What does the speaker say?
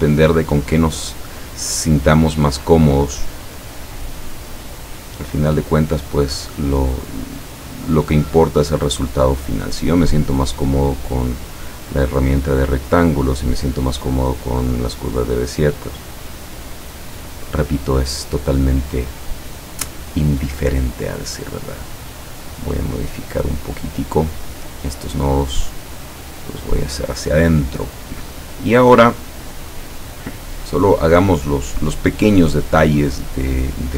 depender de con qué nos sintamos más cómodos. Al final de cuentas, pues lo que importa es el resultado final. Si yo me siento más cómodo con la herramienta de rectángulos, si me siento más cómodo con las curvas de Bézier, pues, repito, es totalmente indiferente, a decir verdad. Voy a modificar un poquitico estos nodos, los voy a hacer hacia adentro. Y ahora solo hagamos los pequeños detalles de